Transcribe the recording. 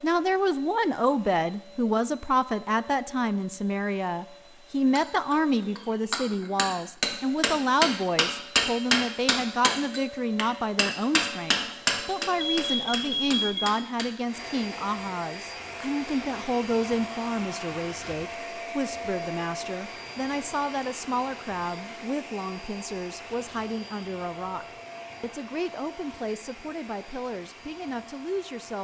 Now there was one Obed, who was a prophet at that time in Samaria. He met the army before the city walls, and with a loud voice told them that they had gotten the victory not by their own strength, but by reason of the anger God had against King Ahaz. "I don't think that hole goes in far, Mr. Raysteak," whispered the master. Then I saw that a smaller crab, with long pincers, was hiding under a rock. "It's a great open place supported by pillars, big enough to lose yourself